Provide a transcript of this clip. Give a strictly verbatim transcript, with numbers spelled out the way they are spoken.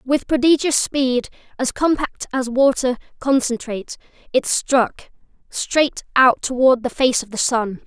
With prodigious speed, as compact as water concentrate, it struck, straight out toward the face of the sun.